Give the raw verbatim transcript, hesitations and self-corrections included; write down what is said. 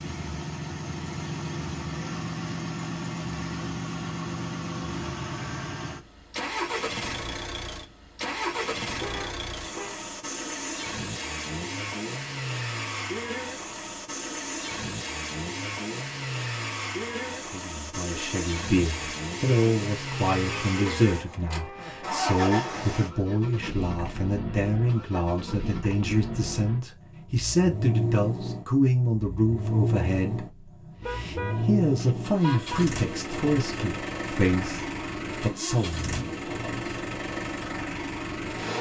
By a Chevy Beer. But all was quiet and deserted now, so, with a boyish laugh and a daring glance at the dangerous descent, he said to the doves cooing on the roof overhead, "Here's a fine pretext for escape, faint but solemn."